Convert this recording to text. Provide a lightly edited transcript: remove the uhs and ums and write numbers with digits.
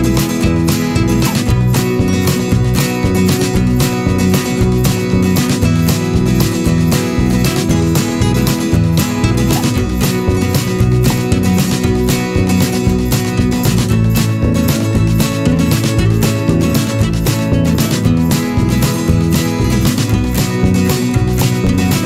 (no speech)